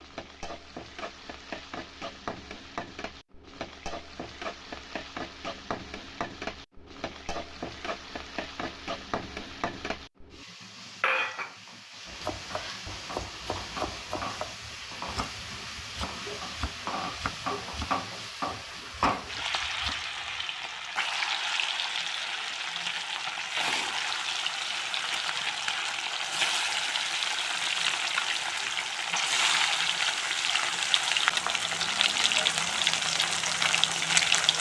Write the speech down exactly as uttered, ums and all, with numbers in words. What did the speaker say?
(no speech)